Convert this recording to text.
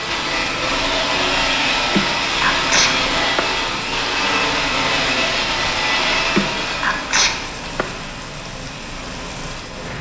(no speech)